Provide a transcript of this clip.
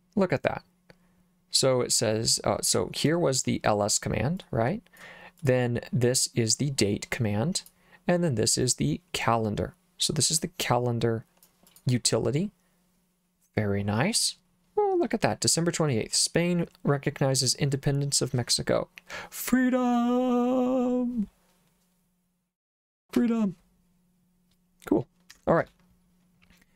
Look at that. So it says, so here was the ls command, right? Then this is the date command, and then this is the calendar. So this is the calendar utility. Very nice. Oh, look at that. December 28th. Spain recognizes independence of Mexico. Freedom! Freedom! Cool. All right.